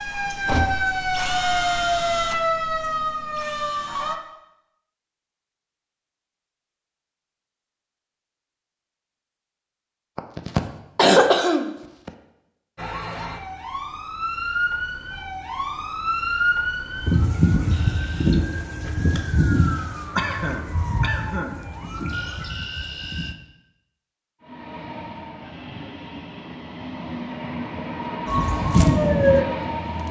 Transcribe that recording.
(no speech)